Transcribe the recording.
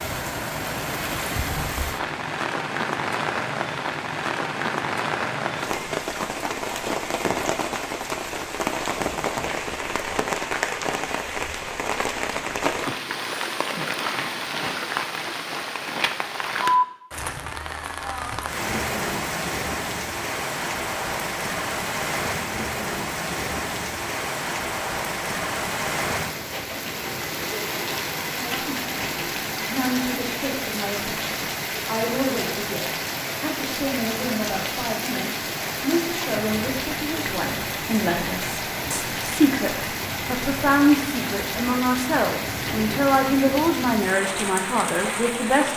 I ordered to get. After staying in the room about 5 minutes, Mrs. Sherwin whispered to his wife and left us. Secret, a profound secret among ourselves, until I can divulge my marriage to my father with the best